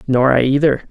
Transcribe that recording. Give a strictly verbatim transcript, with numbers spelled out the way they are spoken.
Nor I either.